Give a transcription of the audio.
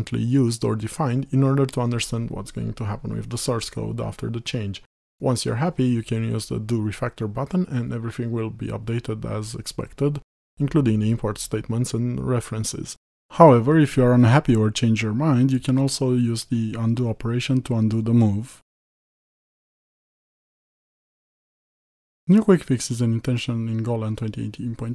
used or defined in order to understand what's going to happen with the source code after the change. Once you're happy, you can use the do refactor button and everything will be updated as expected, including the import statements and references. However, if you are unhappy or change your mind, you can also use the undo operation to undo the move. New quick fix is an intention in Golang 2018.8